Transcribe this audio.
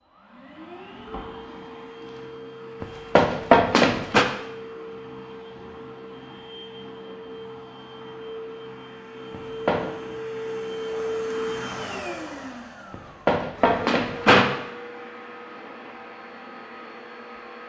(no speech)